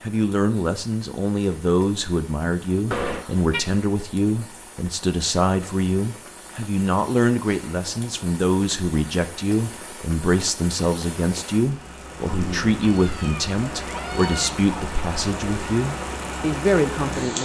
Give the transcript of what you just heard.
Have you learned lessons only of those who admired you, and were tender with you, and stood aside for you? Have you not learned great lessons from those who reject you, embrace themselves against you, or who treat you with contempt, or dispute the passage with you? Be very confident.